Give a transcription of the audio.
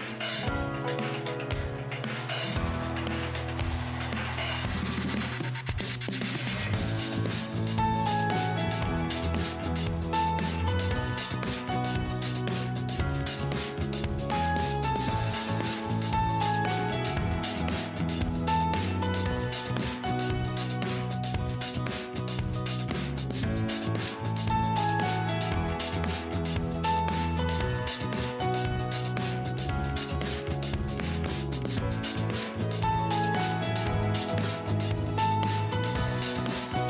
(no speech)